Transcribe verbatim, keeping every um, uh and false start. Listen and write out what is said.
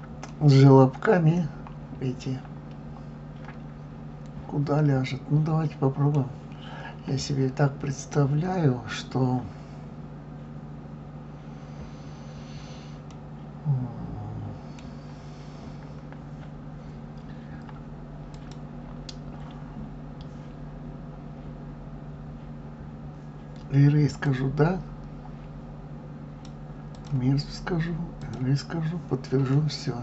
с желобками эти. Куда ляжет? Ну, давайте попробуем. Я себе так представляю, что Эрей скажу да, мир скажу, Эрей скажу, подтвержу, все.